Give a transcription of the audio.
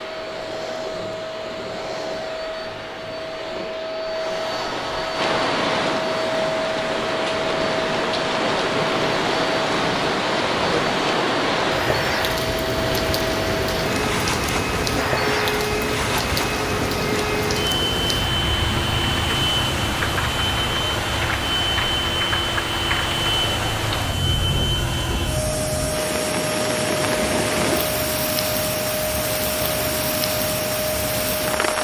(no speech)